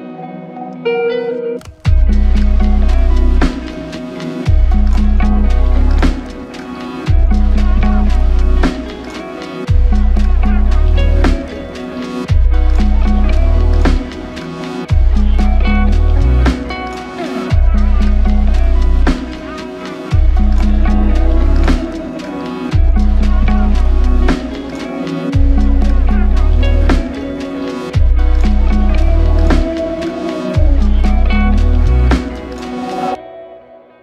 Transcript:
(no speech)